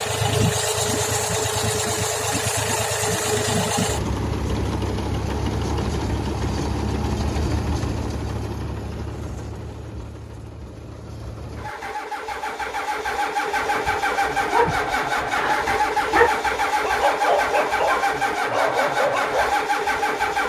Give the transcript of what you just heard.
(no speech)